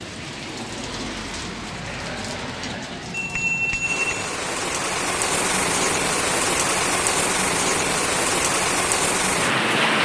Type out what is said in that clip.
(no speech)